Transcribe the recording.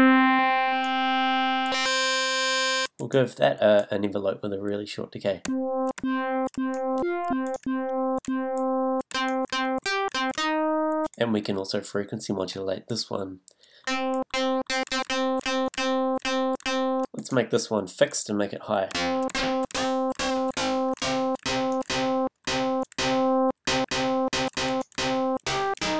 We'll go for that, an envelope with a really short decay. And we can also frequency modulate this one. Let's make this one fixed and make it high.